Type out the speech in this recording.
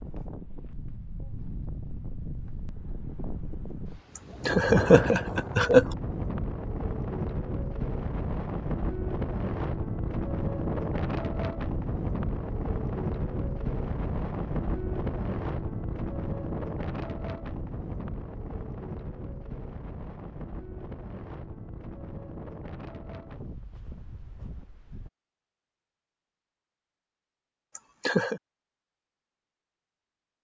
(no speech)